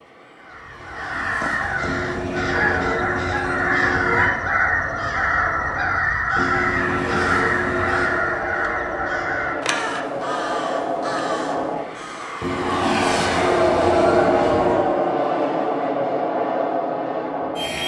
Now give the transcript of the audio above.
(no speech)